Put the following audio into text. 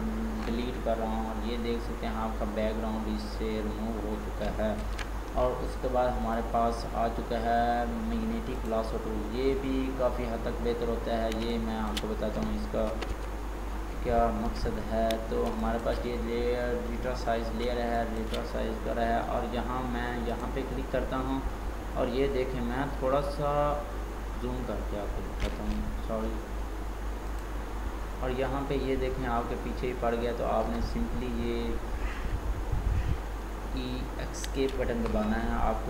Delete कर रहा हूँ और ये देख सकते हैं आपका बैकग्राउंड इससे रिमूव हो चुका है। और उसके बाद हमारे पास आ चुका है मैग्नेटिक लासो टूल। ये भी काफ़ी हद तक बेहतर होता है, ये मैं आपको बताता हूँ इसका क्या मकसद है। तो हमारे पास ये लेयर रीट्रा साइज़ लेयर है, रीट्रा साइज़ का है और मैं यहाँ पे क्लिक करता हूँ और ये देखें मैं थोड़ा सा जूम करके आपको दिखाता हूँ, सॉरी। और यहाँ पे ये देखें आपके पीछे ही पड़ गया, तो आपने सिंपली ये एस्केप बटन दबाना है। आपको